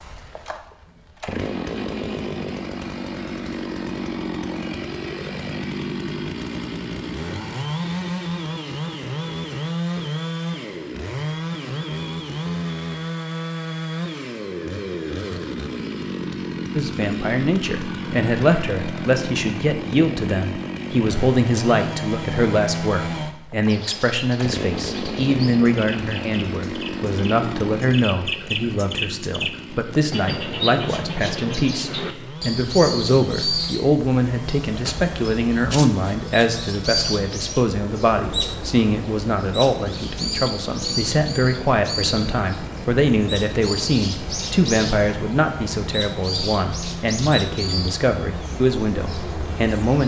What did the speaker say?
His vampire nature, and had left her lest he should yet yield to them. He was holding his light to look at her last work, and the expression of his face, even in regarding her handiwork, was enough to let her know that he loved her still. But this night likewise passed in peace, and before it was over, the old woman had taken to speculating in her own mind as to the best way of disposing of the body, seeing it was not at all likely to be troublesome. They sat very quiet for some time, for they knew that if they were seen, 2 vampires would not be so terrible as one, and might occasion discovery. To his window, and a moment